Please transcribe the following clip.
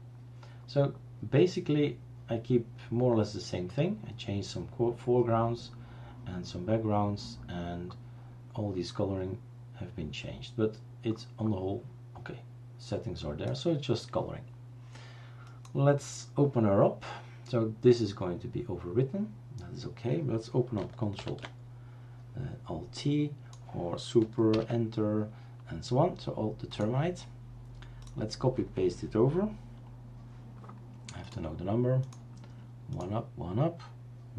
So basically I keep more or less the same thing. I change some foregrounds and some backgrounds, and all these coloring have been changed, but it's on the whole okay. Settings are there, so it's just coloring. Let's open her up. So this is going to be overwritten, that is okay. Let's open up Control Alt T or Super Enter and so on, so Alt determinate. Let's copy paste it over. I have to know the number. 1 up, 1 up,